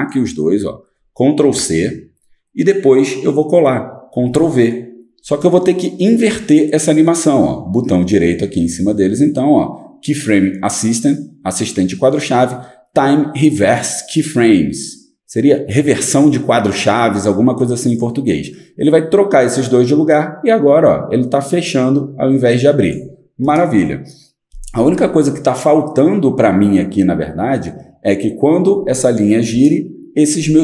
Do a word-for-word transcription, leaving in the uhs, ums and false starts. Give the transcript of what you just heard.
aqui os dois, ó, control C, e depois eu vou colar, control V. Só que eu vou ter que inverter essa animação, ó, botão direito aqui em cima deles, então, ó, Keyframe Assistant, assistente quadro-chave, Time Reverse Keyframes. Seria reversão de quadro-chaves, alguma coisa assim em português. Ele vai trocar esses dois de lugar e agora, ó, ele está fechando ao invés de abrir. Maravilha. A única coisa que está faltando para mim aqui, na verdade, é que quando essa linha gire, esses meus